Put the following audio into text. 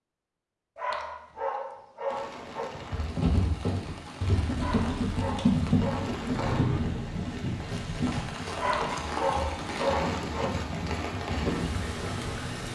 (no speech)